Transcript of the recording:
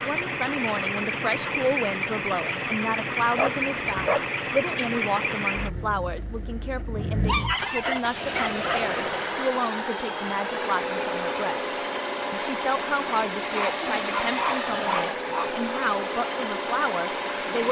One sunny morning when the fresh, cool winds were blowing and not a cloud was in the sky, little Annie walked among her flowers, looking carefully in the east, hoping thus to find the fairy, who alone could take the magic blossom from her breast. She felt how hard the spirits tried to tempt and trouble her, and how, but for her flower, they would